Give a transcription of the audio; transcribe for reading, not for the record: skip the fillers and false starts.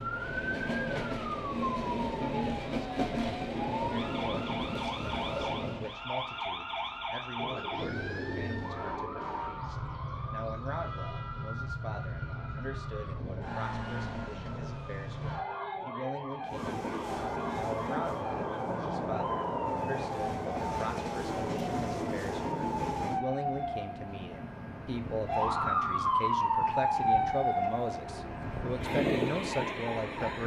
Multitude, every one according to their families went to war. Now when Raguel, Moses' father-in-law, understood in what a prosperous condition his affairs were, he willingly came with him. Now when Raguel, Moses' father-in-law, understood in what a prosperous condition his affairs were, he willingly came to meet him. People of those countries occasioned perplexity and trouble to Moses, who expected no such warlike preparation.